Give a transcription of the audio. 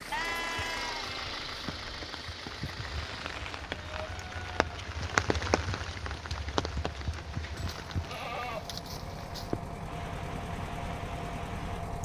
(no speech)